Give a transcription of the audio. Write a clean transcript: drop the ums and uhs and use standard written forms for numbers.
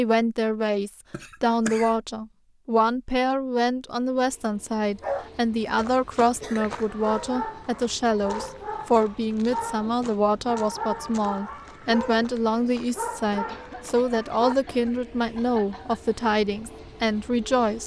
went their ways down the water. One pair went on the western side, and the other crossed Mirkwood Water at the shallows, for being midsummer the water was but small, and went along the east side, so that all the kindred might know of the tidings, and rejoice.